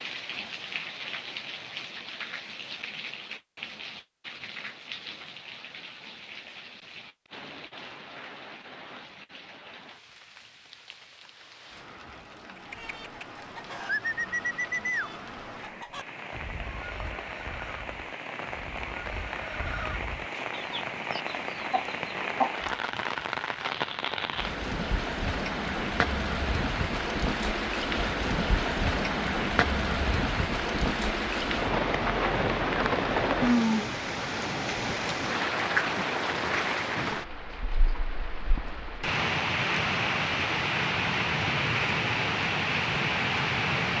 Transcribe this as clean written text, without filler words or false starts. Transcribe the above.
Mm.